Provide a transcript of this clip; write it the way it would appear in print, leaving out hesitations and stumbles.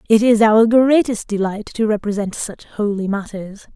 It is our greatest delight to represent such holy matters.